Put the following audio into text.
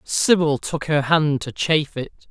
Sybil took her hand to chafe it.